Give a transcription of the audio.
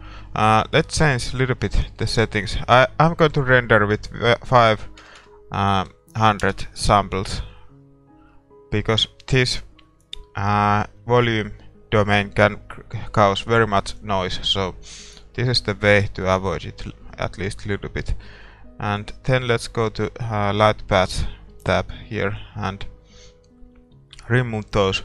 Let's change a little bit the settings. I'm going to render with 500 samples because this volume domain can cause very much noise, so this is the way to avoid it, at least a little bit. And then let's go to light paths tab here and remove those